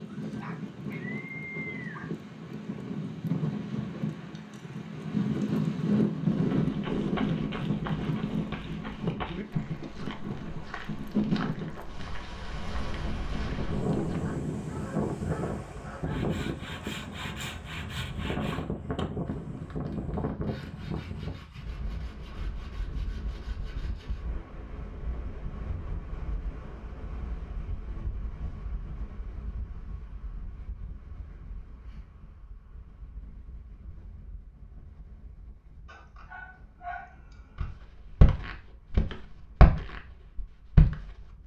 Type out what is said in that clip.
(no speech)